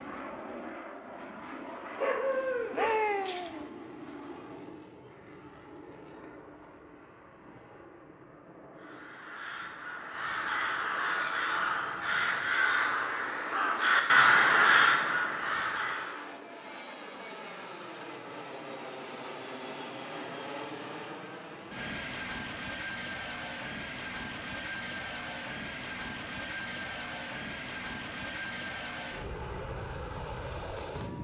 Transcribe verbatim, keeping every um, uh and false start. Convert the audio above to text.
(no speech)